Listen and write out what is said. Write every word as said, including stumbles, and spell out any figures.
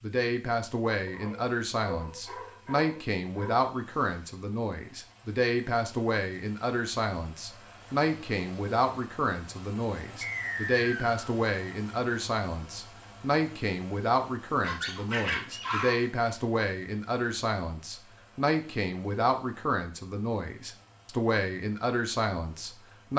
The day passed away in utter silence. Night came without recurrence of the noise. The day passed away in utter silence. Night came without recurrence of the noise. The day passed away in utter silence. Night came without recurrence of the noise. The day passed away in utter silence. Night came without recurrence of the noise. Away in utter silence.